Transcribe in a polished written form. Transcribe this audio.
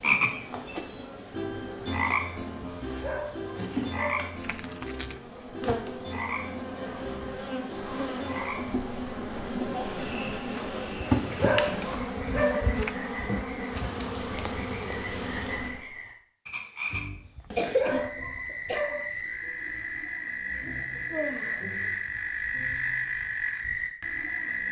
(no speech)